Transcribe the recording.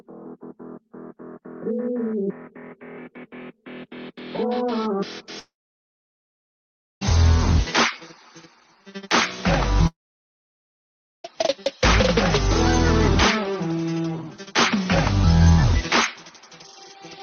(no speech)